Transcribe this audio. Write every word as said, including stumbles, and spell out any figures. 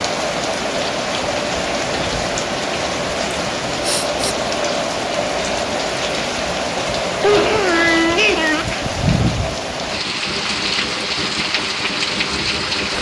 (no speech)